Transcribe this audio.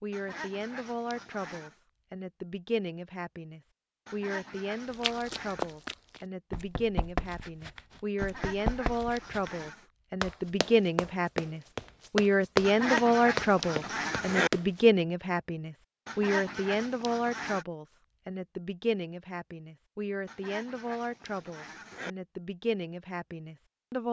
We are at the end of all our troubles and at the beginning of happiness. We are at the end of all our troubles and at the beginning of happiness. We are at the end of all our troubles and at the beginning of happiness. We are at the end of all our troubles and at the beginning of happiness. We are at the end of all our troubles and at the beginning of happiness. We are at the end of all our troubles and at the beginning of happiness.